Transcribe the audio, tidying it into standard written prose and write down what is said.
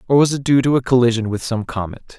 Or was it due to a collision with some comet?